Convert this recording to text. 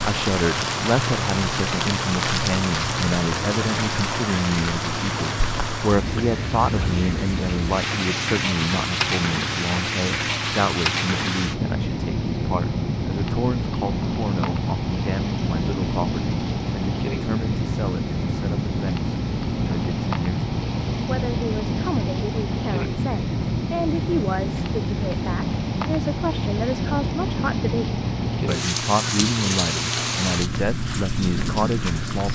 I shuddered, lest at having such an intimate companion, when I was evidently considering millions of people, or if he had thought of me in any other light, he would certainly not have told me of his long hair, doubtless in the belief that I should take his part. As the Torrens called Porno off the damage to my little property, and determined to sell it and set up in Venice, which I did 10 years ago. Whether he was accommodated we cannot say, and if he was, did he pay it back, is a question that has caused much hot debate. But he taught reading and writing, and at his death left me his cottage and a small